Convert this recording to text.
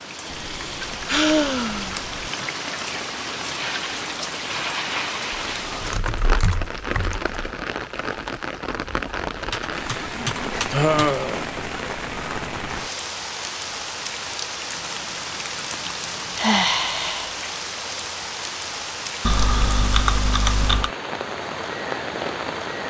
(no speech)